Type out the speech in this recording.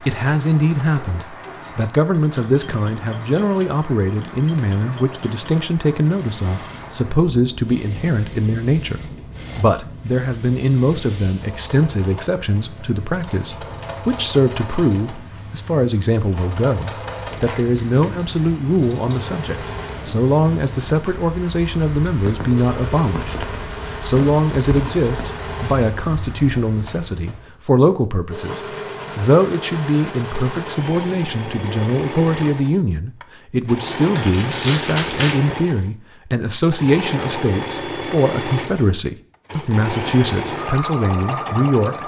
It has indeed happened that governments of this kind have generally operated in the manner which the distinction taken notice of supposes to be inherent in their nature; but there have been in most of them extensive exceptions to the practice, which serve to prove, as far as example will go, that there is no absolute rule on the subject, so long as the separate organization of the members be not abolished, so long as it exists by a constitutional necessity for local purposes. Though it should be in perfect subordination to the general authority of the Union, it would still be, in fact and in theory, an association of states or a confederacy. Massachusetts, Pennsylvania, New York,